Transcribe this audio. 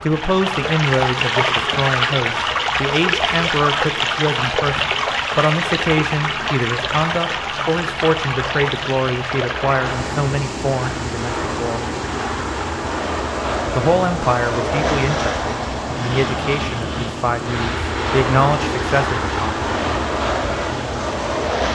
To oppose the inroads of this destroying host, the aged emperor took the field in person, but on this occasion, either his conduct or his fortune betrayed the glory which he had acquired in so many foreign and domestic wars. The whole empire was deeply interested in the education of these 5 youths, the acknowledged successors of Constantine.